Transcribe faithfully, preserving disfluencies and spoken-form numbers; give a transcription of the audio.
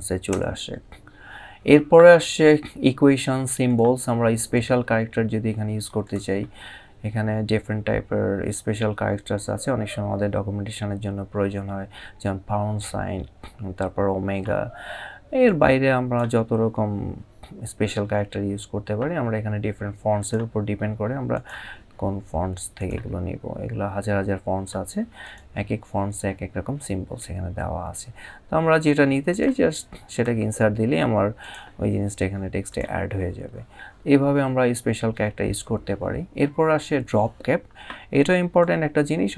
চলে আসে। এরপরে আসছে ইকুয়েশন সিম্বলস। আমরা স্পেশাল ক্যারেক্টার যদি এখানে ইউজ করতে চাই, এখানে ডিফারেন্ট টাইপের স্পেশাল ক্যারেক্টার্স আছে, অনেক সময় আমাদের ডকুমেন্টেশনের জন্য প্রয়োজন হয়, যেমন পাউন্ড সাইন, তারপর ওমেগা। এর বাইরে আমরা যত রকম স্পেশাল ক্যারেক্টার ইউজ করতে পারি। আমরা এখানে ডিফারেন্ট ফন্টসের উপর ডিপেন্ড করে আমরা কোন ফন্টস থেকে এগুলো নিব। এগুলো হাজার হাজার ফন্টস আছে, এক এক ফন্টসে এক এক রকম সিম্বলস এখানে দেওয়া আছে। তো আমরা যেটা নিতে চাই জাস্ট সেটাকে ইনসার্ট দিলেই আমার ওই জিনিসটা এখানে টেক্সটে অ্যাড হয়ে যাবে। এইভাবে আমরা স্পেশাল ক্যারেক্টার ইউজ করতে পারি। এরপর আসে ড্রপ ক্যাপ। এটাও ইম্পর্ট্যান্ট একটা জিনিস।